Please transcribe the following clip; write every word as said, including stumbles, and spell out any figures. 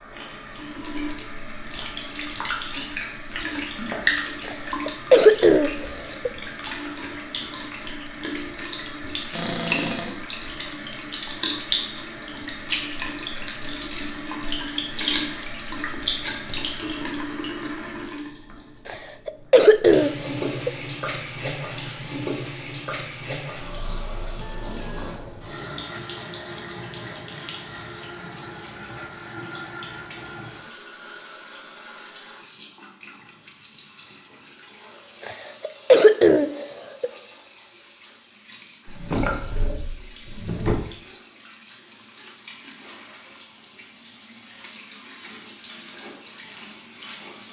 (no speech)